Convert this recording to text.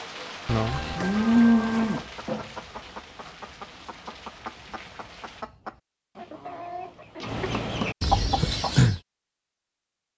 No.